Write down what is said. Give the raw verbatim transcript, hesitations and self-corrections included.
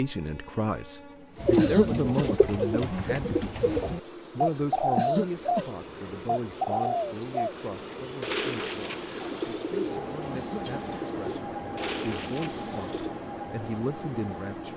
and cries. There was a moment when no had to be. One of those harmonious spots where the bow is drawn slowly across several strings long, his face one next that expression, his voice softened, and he listened in rapture.